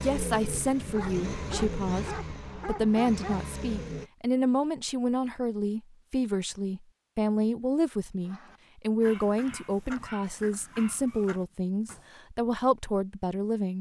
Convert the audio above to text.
Yes, I sent for you, she paused, but the man did not speak, and in a moment she went on hurriedly, feverishly. Family will live with me, and we are going to open classes in simple little things that will help toward the better living.